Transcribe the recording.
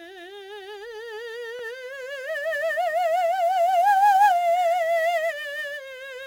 (no speech)